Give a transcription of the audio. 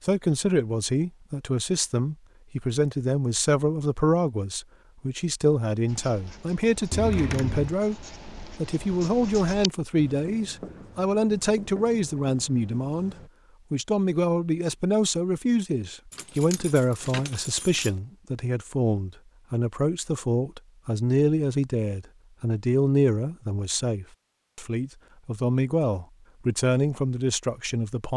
So considerate was he, that to assist them, he presented them with several of the piraguas, which he still had in tow. "I am here to tell you, Don Pedro, that if you will hold your hand for 3 days, I will undertake to raise the ransom you demand, which Don Miguel de Espinosa refuses." He went to verify a suspicion that he had formed, and approached the fort as nearly as he dared, and a deal nearer than was safe. Fleet of Don Miguel, returning from the destruction of the